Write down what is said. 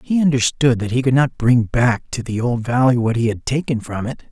He understood that he could not bring back to the old valley what he had taken from it.